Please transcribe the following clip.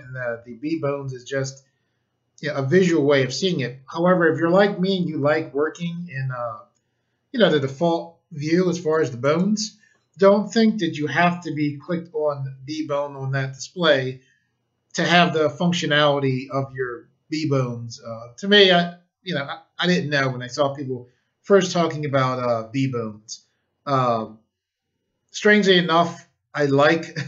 And the B-bones is just a visual way of seeing it. However, if you're like me and you like working in the default view as far as the bones, don't think that you have to be clicked on B-bone on that display to have the functionality of your B-bones. To me, I didn't know when I saw people first talking about B-bones. Strangely enough, I like